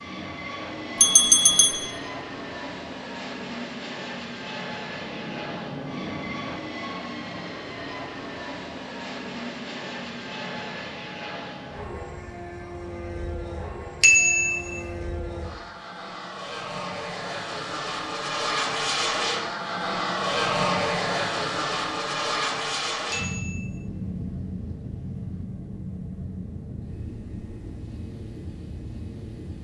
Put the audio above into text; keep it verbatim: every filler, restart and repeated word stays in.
(no speech)